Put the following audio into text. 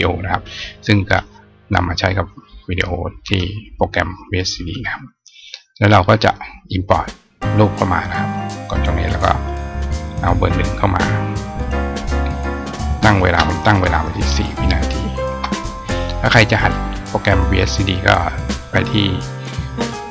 ดีโอนะครับซึ่งก็นำมาใช้กับวิดีโอที่โปรแกรม VSCD นะครับแล้วเราก็จะ import รูปเข้ามานะครับกดตรงนี้แล้วก็เอาเบอร์ 1เข้ามาตั้งเวลาไว้ที่4 วินาทีถ้าใครจะหัดโปรแกรม VSCD ก็ไปที่